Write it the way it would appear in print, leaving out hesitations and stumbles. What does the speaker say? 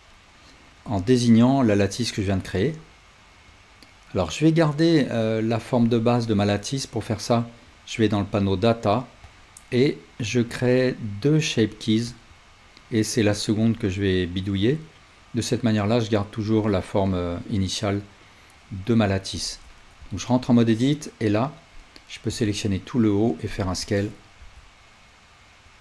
en désignant la lattice que je viens de créer. Alors je vais garder la forme de base de ma lattice. Pour faire ça, je vais dans le panneau Data et je crée 2 Shape Keys et c'est la seconde que je vais bidouiller. De cette manière-là, je garde toujours la forme initiale de ma lattice. Donc je rentre en mode Edit et là, je peux sélectionner tout le haut et faire un scale.